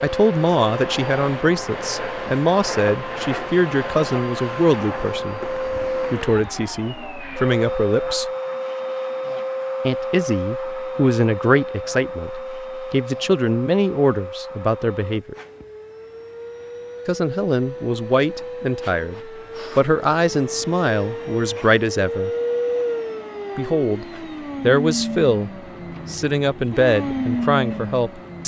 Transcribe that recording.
I told Ma that she had on bracelets, and Ma said she feared your cousin was a worldly person," retorted Cece, trimming up her lips. Aunt Izzie, who was in a great excitement, gave the children many orders about their behavior. Cousin Helen was white and tired, but her eyes and smile were as bright as ever. Behold, there was Phil, sitting up in bed and crying for help.